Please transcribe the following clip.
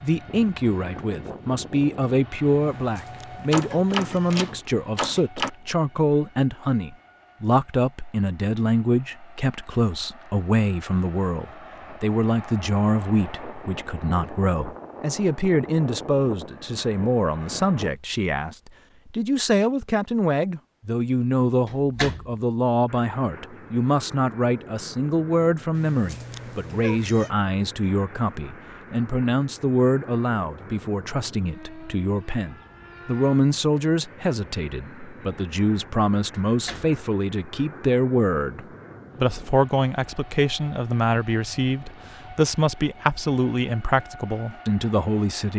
The ink you write with must be of a pure black, made only from a mixture of soot, charcoal, and honey, locked up in a dead language, kept close, away from the world. They were like the jar of wheat, which could not grow. As he appeared indisposed to say more on the subject, she asked, "Did you sail with Captain Wegg? Though you know the whole book of the law by heart, you must not write a single word from memory, but raise your eyes to your copy, and pronounce the word aloud before trusting it to your pen." The Roman soldiers hesitated, but the Jews promised most faithfully to keep their word. But if the foregoing explication of the matter be received, this must be absolutely impracticable. Into the holy city